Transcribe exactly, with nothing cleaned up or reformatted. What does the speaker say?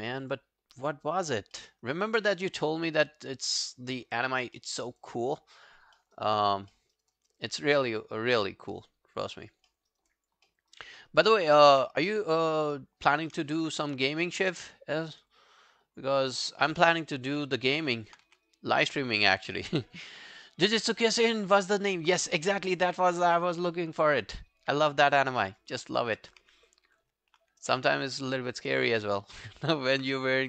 man, but what was it? Remember that you told me that it's the anime, it's so cool. Um, it's really, really cool, trust me. By the way, uh, are you uh, planning to do some gaming, Shiv? As because I'm planning to do the gaming, live streaming actually. Jujutsu Kaisen was the name. Yes, exactly. That was, I was looking for it. I love that anime. Just love it. Sometimes it's a little bit scary as well when you're wearing